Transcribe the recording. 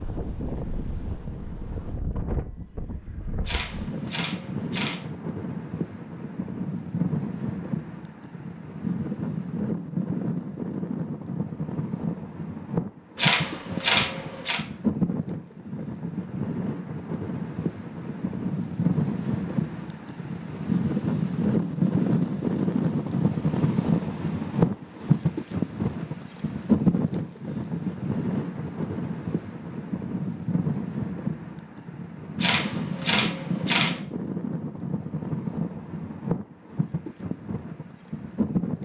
(no speech)